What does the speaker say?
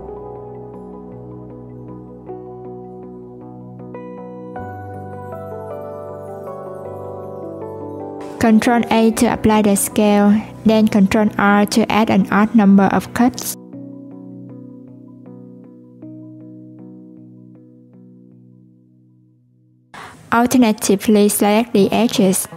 Ctrl A to apply the scale, then Ctrl R to add an odd number of cuts. Alternatively, select the edges.